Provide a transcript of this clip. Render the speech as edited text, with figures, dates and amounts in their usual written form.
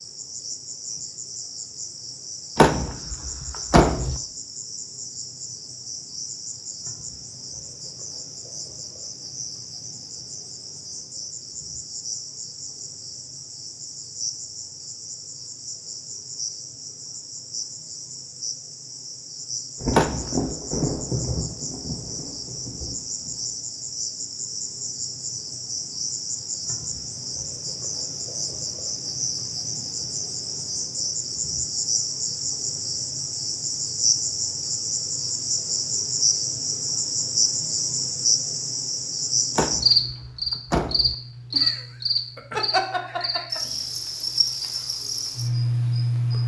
(no speech)